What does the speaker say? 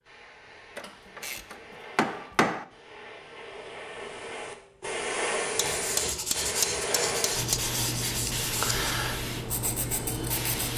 (no speech)